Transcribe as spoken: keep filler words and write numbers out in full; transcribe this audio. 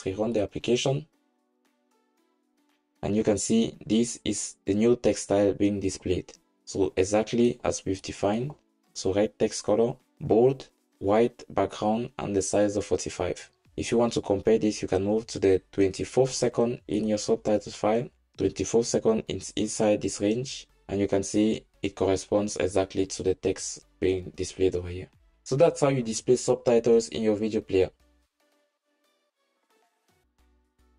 I run the application, and you can see this is the new text style being displayed. So exactly as we've defined. So right text color, bold, white background, and the size of forty-five. If you want to compare this, you can move to the twenty-fourth second in your subtitles file. twenty-fourth second is inside this range, and you can see it corresponds exactly to the text being displayed over here. So that's how you display subtitles in your video player.